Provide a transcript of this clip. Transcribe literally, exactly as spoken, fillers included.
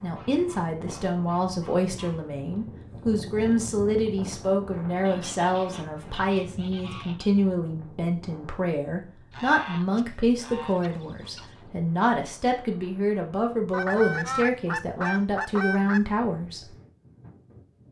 Now inside the stone walls of Oyster-le-Main, whose grim solidity spoke of narrow cells and of pious knees continually bent in prayer, not a monk paced the corridors, and not a step could be heard above or below in the staircase that wound up to the round towers.